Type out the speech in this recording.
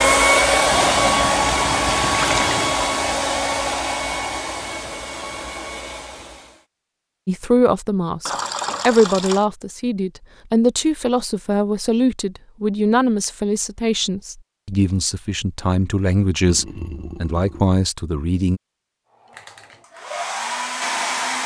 He threw off the mask. Everybody laughed as he did, and the two philosophers were saluted with unanimous felicitations. Given sufficient time to languages, and likewise to the reading